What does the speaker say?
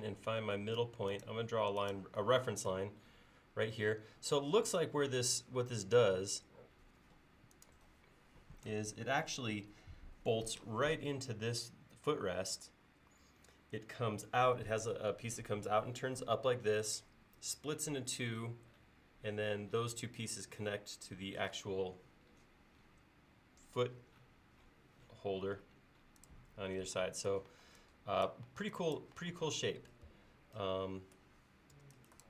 and find my middle point. I'm going to draw a line, a reference line right here. So it looks like what this does is it actually bolts right into this footrest. It comes out, it has a piece that comes out and turns up like this, splits into two, and then those two pieces connect to the actual foot holder on either side. So pretty cool shape.